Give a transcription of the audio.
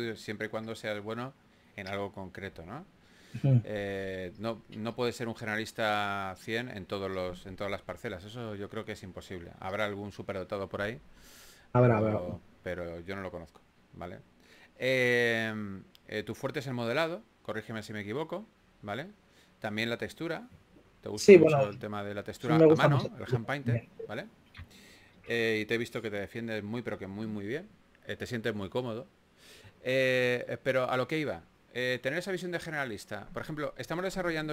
siempre y cuando seas bueno en algo concreto, ¿no? No puede ser un generalista 100 en todas las parcelas. Eso yo creo que es imposible. Habrá algún superdotado por ahí, pero yo no lo conozco, ¿vale? Tu fuerte es el modelado, corrígeme si me equivoco, ¿vale? También la textura. ¿Te gusta mucho el tema de la textura a mano, el hand painter, ¿vale? Y te he visto que te defiendes pero que muy bien. Te sientes muy cómodo. Pero a lo que iba, tener esa visión de generalista. Por ejemplo, estamos desarrollando